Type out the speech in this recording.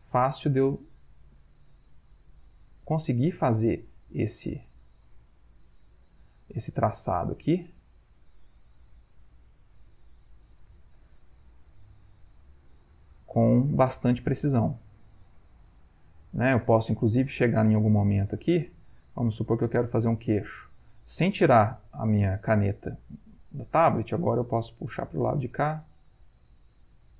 fácil de eu conseguir fazer esse traçado aqui. Com bastante precisão. Né? Eu posso inclusive chegar em algum momento aqui, vamos supor que eu quero fazer um queixo. Sem tirar a minha caneta da tablet, agora eu posso puxar para o lado de cá